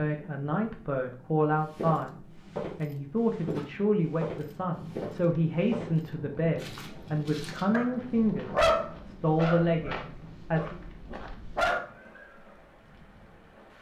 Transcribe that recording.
heard a night bird call outside, and he thought it would surely wake the sun. So he hastened to the bed, and with cunning fingers stole the leggings.